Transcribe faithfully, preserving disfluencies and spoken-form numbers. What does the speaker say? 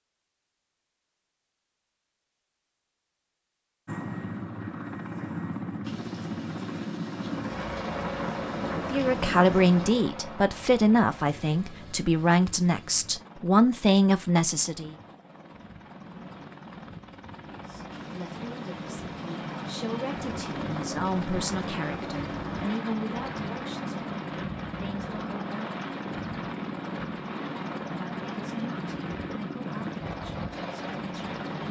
Inferior caliber indeed, but fit enough, I think, to be ranked next. One thing of necessity. Lefroy show rectitude in his own personal character, and even without directions from him, things will go well. But I think it's not. I go out of action to his own